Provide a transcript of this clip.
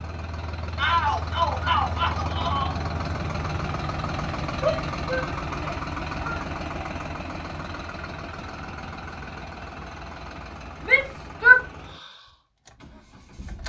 Ow! Ow! Ow! Ow! Mr.